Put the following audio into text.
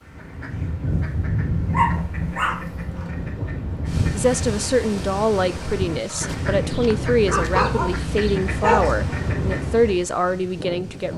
Zest of a certain doll-like prettiness, but at 23 is a rapidly fading flower, and at 30 is already beginning to get